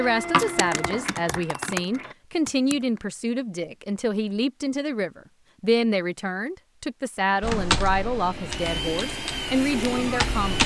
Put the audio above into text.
The rest of the savages, as we have seen, continued in pursuit of Dick until he leaped into the river. Then they returned, took the saddle and bridle off his dead horse, and rejoined their comrades.